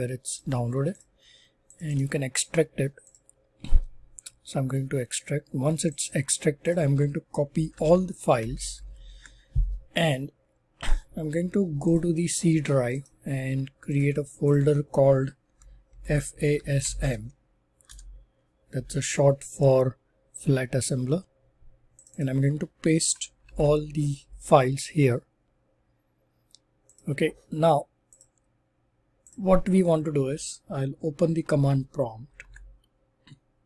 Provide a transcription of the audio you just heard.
where it's downloaded, and you can extract it. So I'm going to extract. Once it's extracted, I'm going to copy all the files, and I'm going to go to the C drive and create a folder called FASM. That's a short for Flat Assembler, and I'm going to paste all the files here. Okay, now what we want to do is I'll open the command prompt